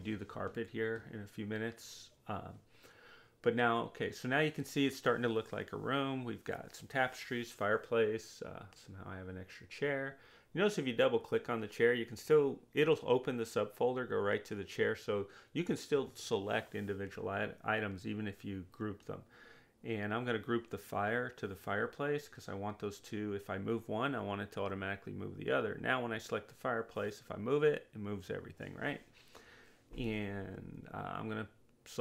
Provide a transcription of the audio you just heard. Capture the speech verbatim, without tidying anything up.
do the carpet here in a few minutes. Um, but now, okay, so now you can see it's starting to look like a room. We've got some tapestries, fireplace. Uh, somehow I have an extra chair. You notice if you double click on the chair, you can still, it'll open the subfolder, go right to the chair. So you can still select individual items even if you group them. And I'm going to group the fire to the fireplace because I want those two. If I move one, I want it to automatically move the other. Now when I select the fireplace, if I move it, it moves everything, right? And uh, I'm going to